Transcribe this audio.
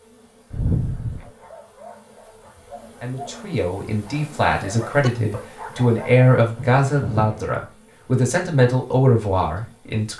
And the trio in D-flat is accredited to an air of Gaza Ladra, with a sentimental au revoir in